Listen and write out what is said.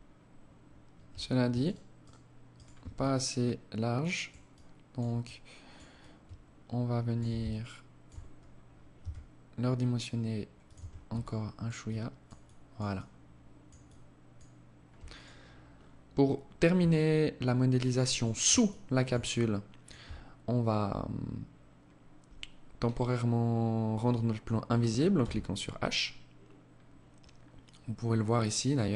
Cela dit, pas assez large. Donc, on va venir leur dimensionner encore un chouïa. Voilà. Pour terminer la modélisation sous la capsule, on va temporairement rendre notre plan invisible en cliquant sur H. Vous pouvez le voir ici d'ailleurs.